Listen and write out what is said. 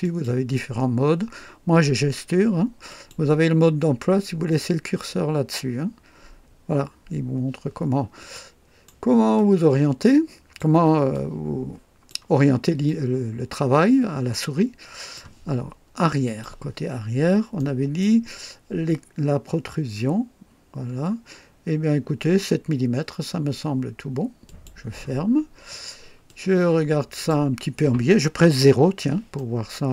Puis vous avez différents modes. Moi j'ai gesture. Hein. Vous avez le mode d'emploi si vous laissez le curseur là-dessus. Hein. Voilà, il vous montre comment vous orienter, comment vous orienter le travail à la souris. Alors, arrière, côté arrière, on avait dit la protrusion. Voilà. Eh bien écoutez, 7 mm, ça me semble tout bon. Je ferme. Je regarde ça un petit peu en biais. Je presse 0, tiens, pour voir ça